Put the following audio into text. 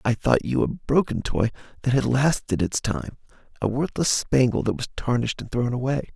I thought you a broken toy that had lasted its time, a worthless spangle that was tarnished and thrown away.